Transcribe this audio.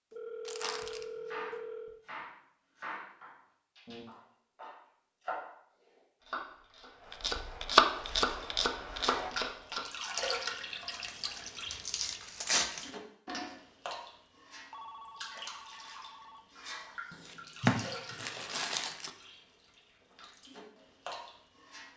Mm.